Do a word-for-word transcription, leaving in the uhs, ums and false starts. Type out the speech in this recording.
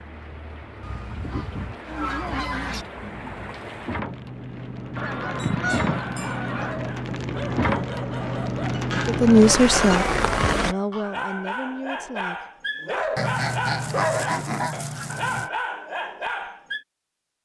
Get the news herself. Well, well, I never knew its like.